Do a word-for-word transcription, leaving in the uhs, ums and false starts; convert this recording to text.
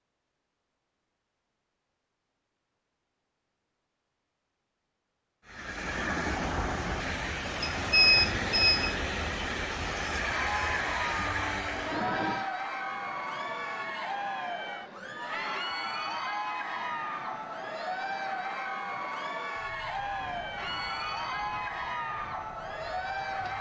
(no speech)